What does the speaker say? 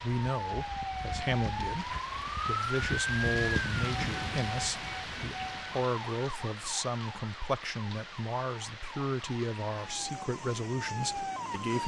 We know, as Hamlet did, the vicious mole of nature in us, the o'ergrowth of some complexion that mars the purity of our secret resolutions. They gave